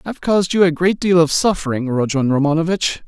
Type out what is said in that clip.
I've caused you a great deal of suffering, Rodyon Romanovich.